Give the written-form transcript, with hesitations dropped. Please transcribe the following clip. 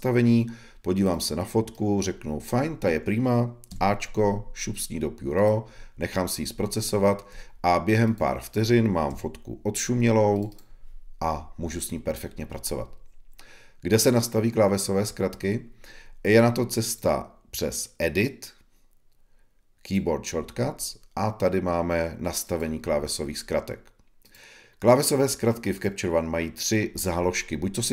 nastavení, podívám se na fotku, řeknu fajn, ta je prima, Ačko, šup s ní do Pure, nechám si ji zprocesovat a během pár vteřin mám fotku odšumělou a můžu s ní perfektně pracovat. Kde se nastaví klávesové zkratky? Je na to cesta přes Edit, Keyboard Shortcuts a tady máme nastavení klávesových zkratek. Klávesové zkratky v Capture One mají 3 záložky. Buď to si